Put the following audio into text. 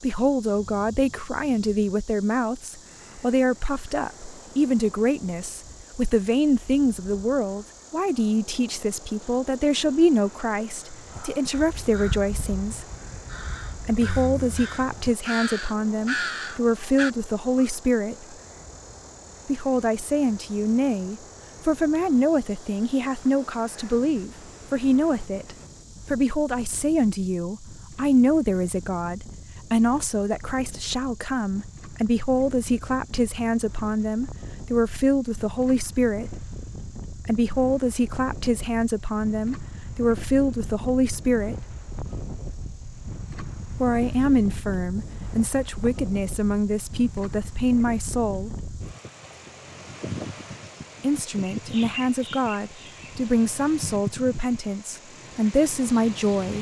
Behold, O God, they cry unto thee with their mouths, while they are puffed up, even to greatness, with the vain things of the world. Why do ye teach this people that there shall be no Christ, to interrupt their rejoicings? And behold, as he clapped his hands upon them, they were filled with the Holy Spirit. Behold, I say unto you, Nay, for if a man knoweth a thing, he hath no cause to believe, for he knoweth it. For behold, I say unto you, I know there is a God, and also that Christ shall come. And behold, as he clapped his hands upon them, they were filled with the Holy Spirit. And behold, as he clapped his hands upon them, they were filled with the Holy Spirit. For I am infirm, and such wickedness among this people doth pain my soul. Instrument in the hands of God, to bring some soul to repentance, and this is my joy.